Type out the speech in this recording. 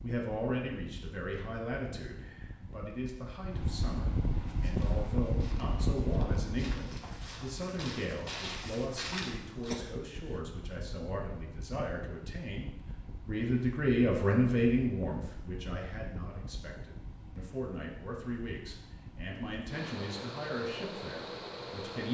We have already reached a very high latitude, but it is the height of summer, and although not so warm as in England, the southern gales which blow us speedily towards those shores which I so ardently desire to attain, breathe a degree of renovating warmth which I had not expected. In a fortnight or 3 weeks, and my intention is to hire a ship there, which can